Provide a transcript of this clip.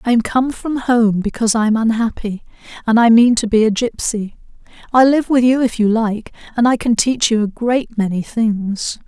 I'm come from home because I'm unhappy, and I mean to be a gypsy. I'll live with you if you like, and I can teach you a great many things.